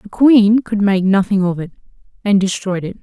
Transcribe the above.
The queen could make nothing of it and destroyed it.